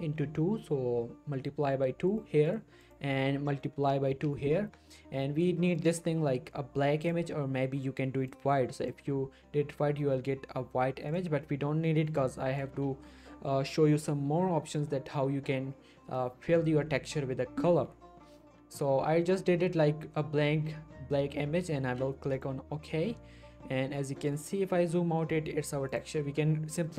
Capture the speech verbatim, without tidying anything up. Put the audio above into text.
into two, so multiply by two here and multiply by two here, and we need this thing like a black image, or maybe you can do it white. So if you did white, you will get a white image, but we don't need it because I have to uh, show you some more options that how you can uh, fill your texture with a color. So I just did it like a blank black image, and I will click on OK, and as you can see, if I zoom out it, it's our texture. We can simply